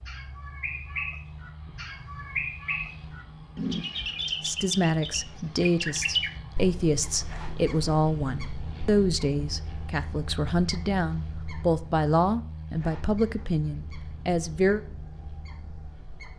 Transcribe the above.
Schismatics, deists, atheists, it was all one. Those days, Catholics were hunted down, both by law and by public opinion, as